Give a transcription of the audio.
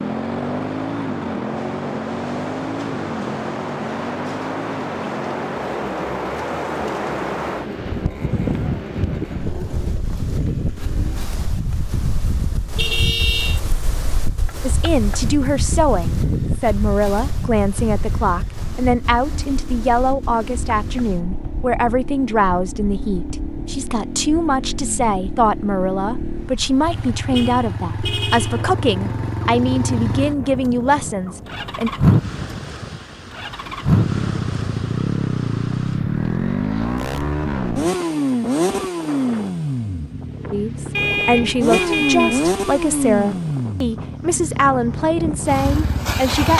In to do her sewing, said Marilla, glancing at the clock, and then out into the yellow August afternoon, where everything drowsed in the heat. She's got too much to say, thought Marilla, but she might be trained out of that. As for cooking, I mean to begin giving you lessons, and... And she looked just like a seraph. Mrs. Allen played and sang, and she got